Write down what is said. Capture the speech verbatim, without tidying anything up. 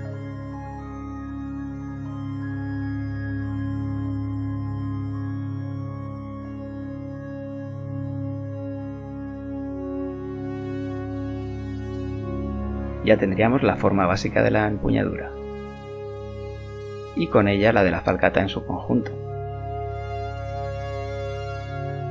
Ya tendríamos la forma básica de la empuñadura y con ella la de la falcata en su conjunto.